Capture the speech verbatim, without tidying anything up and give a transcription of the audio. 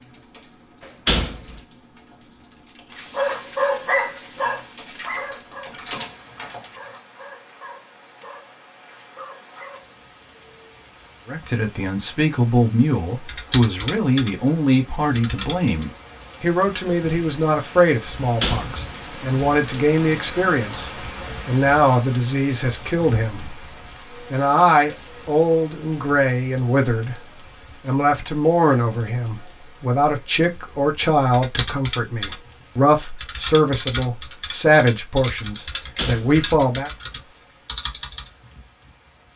Directed at the unspeakable mule, who was really the only party to blame. He wrote to me that he was not afraid of smallpox and wanted to gain the experience. And now the disease has killed him. And I, old and gray and withered, am left to mourn over him, without a chick or child to comfort me. Rough, serviceable, savage portions that we fall back